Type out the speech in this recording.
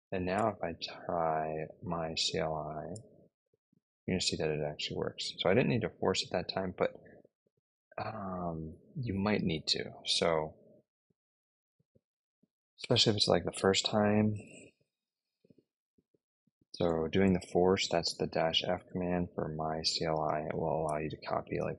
And now if I try my CLI, you're going to see that it actually works. So I didn't need to force it that time, but you might need to. So especially if it's like the first time. So doing the force, that's the -F command for my CLI. It will allow you to copy like